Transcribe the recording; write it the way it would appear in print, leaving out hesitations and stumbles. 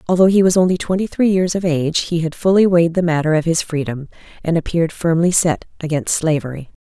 Although he was only 23 years of age, he had fully weighed the matter of his freedom and appeared firmly set against slavery.